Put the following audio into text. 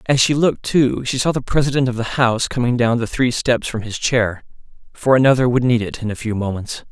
As she looked too, she saw the president of the House coming down the 3 steps from his chair, for another would need it in a few moments.